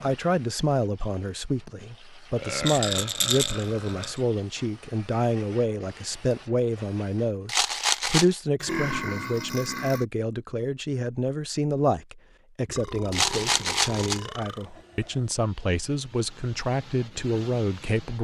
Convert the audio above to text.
I tried to smile upon her sweetly, but the smile, rippling over my swollen cheek and dying away like a spent wave on my nose, produced an expression of which Miss Abigail declared she had never seen the like, excepting on the face of a Chinese idol. Which in some places was contracted to a road capable